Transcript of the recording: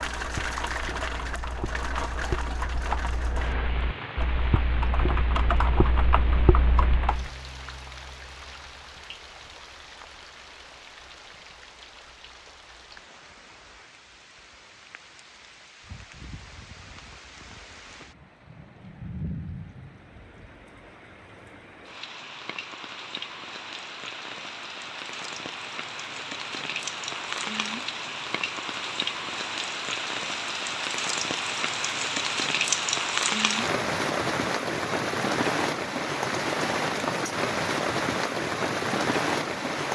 (no speech)